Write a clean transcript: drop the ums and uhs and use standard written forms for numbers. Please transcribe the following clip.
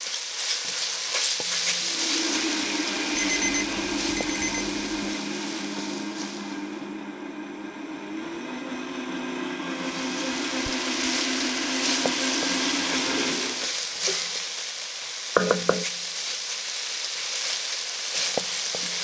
(no speech)